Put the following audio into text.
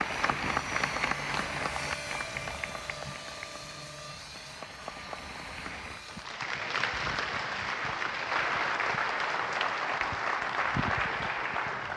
(no speech)